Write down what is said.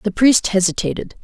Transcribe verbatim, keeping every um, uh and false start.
The priest hesitated.